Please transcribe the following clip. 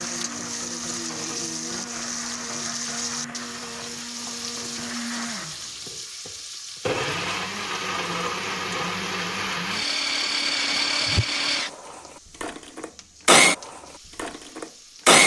(no speech)